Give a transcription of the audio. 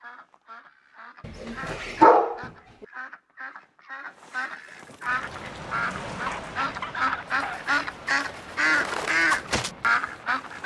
(no speech)